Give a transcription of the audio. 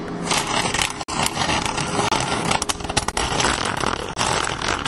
(no speech)